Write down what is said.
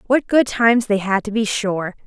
What good times they had, to be sure.